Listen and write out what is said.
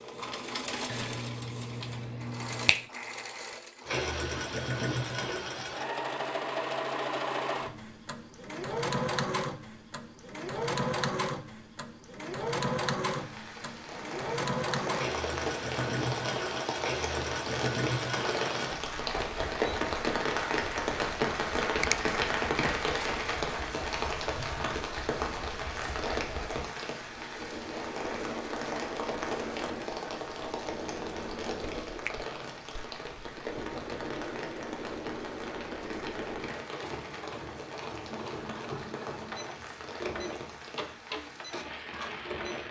(no speech)